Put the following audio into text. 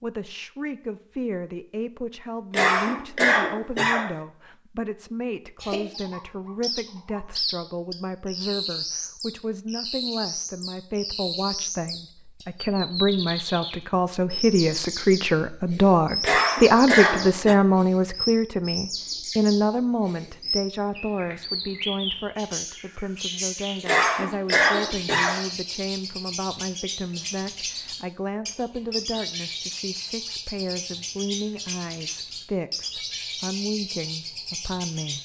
With a shriek of fear the ape which held me leaped through the open window, but its mate closed in a terrific death struggle with my preserver, which was nothing less than my faithful watch-thing. I cannot bring myself to call so hideous a creature a dog. The object of the ceremony was clear to me. In another moment Dejah Thoris would be joined forever to the Prince of Zodanga. As I was groping to remove the chain from about my victim's neck, I glanced up into the darkness to see 6 pairs of gleaming eyes fixed, unwinking, upon me.